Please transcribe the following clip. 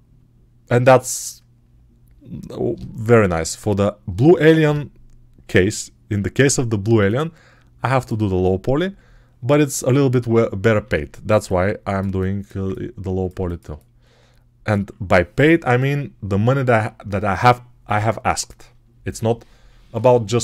And that's very nice. For the blue alien case, in the case of the blue alien, I have to do the low poly, but it's a little bit better paid. That's why I'm doing the low poly too. And by paid, I mean the money that I have asked. It's not about just